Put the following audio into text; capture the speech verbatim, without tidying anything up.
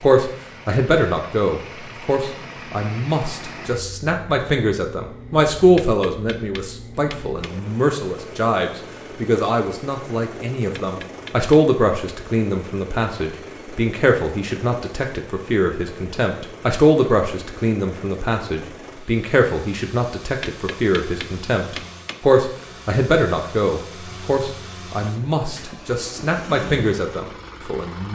course, I had better not go. Of course, I must just snap my fingers at them. My schoolfellows met me with spiteful and merciless jibes, because I was not like any of them. I stole the brushes to clean them from the passage, being careful he should not detect it for fear of his contempt. I stole the brushes to clean them from the passage, being careful he should not detect it for fear of his contempt. Of course, I had better not go. Of course, I must just snap my fingers at them, full and